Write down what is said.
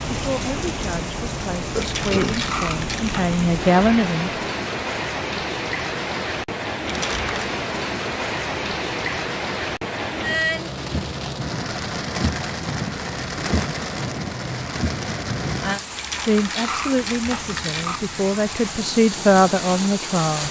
Before every judge was placed a square ink pen containing a gallon of ink, seemed absolutely necessary before they could proceed further on the trial.